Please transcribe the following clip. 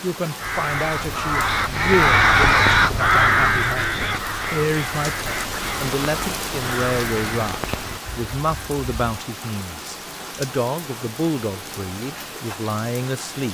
You can find out if she is really unhappy man. Here is my pen. And a leopard-skin railway rat was muffled about his knees. A dog of the bulldog breed was lying asleep